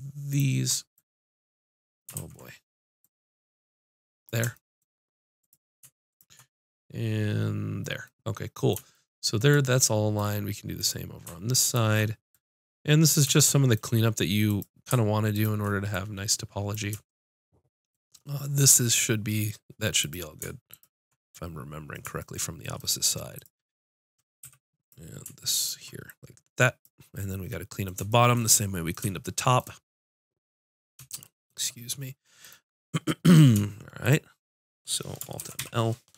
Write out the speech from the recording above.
these. Oh boy. There. And there. Okay, cool. So there, that's all aligned. We can do the same over on this side. And this is just some of the cleanup that you kind of want to do in order to have nice topology. Should be all good, if I'm remembering correctly from the opposite side. And this here, like that. And then we got to clean up the bottom the same way we cleaned up the top. Excuse me. All right. So Alt-ML.